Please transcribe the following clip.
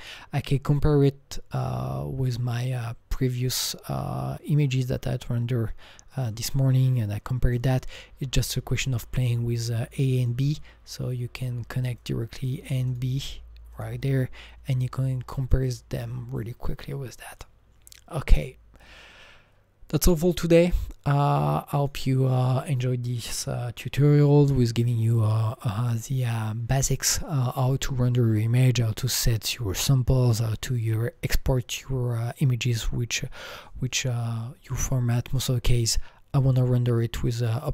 I can compare it with my previous images that I rendered this morning, and I compared that. It's just a question of playing with A and B, so you can connect directly A and B right there, and you can compare them really quickly with that. Okay, that's all for today. I hope you enjoyed this tutorial with giving you the basics, how to render your image, how to set your samples, how to export your images, which you format. Most of the case I want to render it with